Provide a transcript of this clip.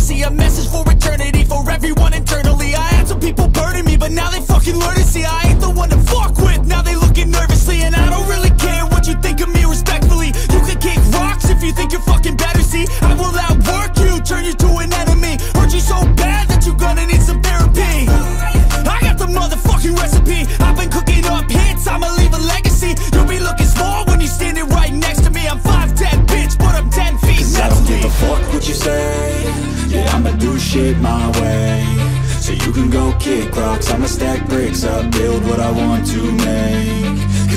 See a message for eternity, for everyone internally. I had some people burning me, but now they fucking learn to see I ain't the one to fuck with. Now they looking nervously, and I don't really care what you think of me, respectfully. You can kick rocks if you think you're fucking better. See, I will outwork you, turn you to an enemy. Hurt you so bad that you're gonna need some therapy. I got the motherfucking recipe. I've been cooking up hits, I'ma leave a legacy. You'll be looking small when you're standing right next to me. I'm 5'10", bitch, but I'm 10 feet. Cause I don't give a fuck what you say. Yeah, I'ma do shit my way. So you can go kick rocks, I'ma stack bricks up, build what I want to make.